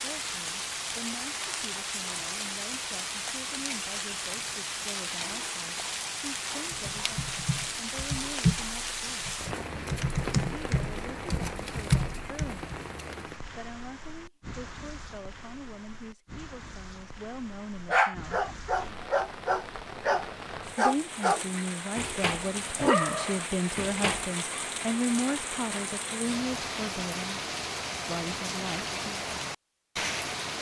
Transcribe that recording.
Therefore, the master Shiva came along and lay himself and taken in by good both which there was on our side, whose sins were his own, and they were near with the next day. But unluckily, his choice fell upon a woman whose evil son was well known in the town. Dame Pansy knew right well what a torment she had been to her husband, and remorse taught her the gloomiest foreboding. Life of life.